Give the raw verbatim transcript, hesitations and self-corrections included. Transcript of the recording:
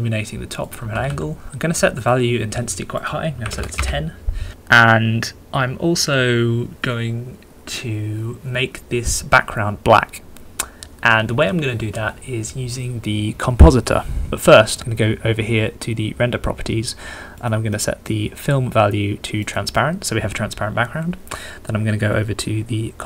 illuminating the top from an angle. I'm going to set the value intensity quite high. I'm going to set it to ten. And I'm also going to make this background black. And the way I'm going to do that is using the compositor. But first, I'm going to go over here to the render properties, and I'm going to set the film value to transparent, so we have a transparent background. Then I'm going to go over to the